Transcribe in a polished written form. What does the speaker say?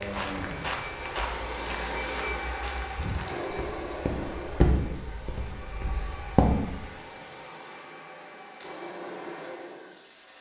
(no speech)